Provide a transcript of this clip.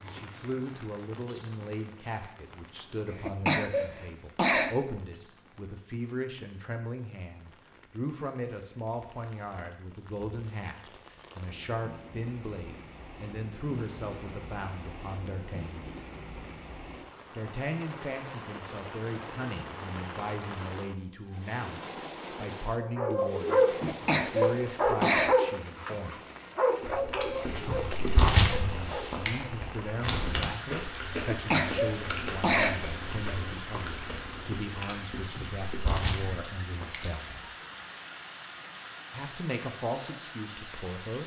She flew to a little inlaid casket which stood upon the dressing table, opened it with a feverish and trembling hand, drew from it a small poniard with a golden haft and a sharp, thin blade, and then threw herself with a bound upon D'Artagnan. D'Artagnan fancied himself very cunning in advising the lady to renounce, by pardoning De Wardes, the furious pride which she had formed. And you see his pronounced said Athos, touching his shoulder with one hand and pointing with the other to the arms which the Gascon wore under his belt. "Have to make a false excuse to Porthos?"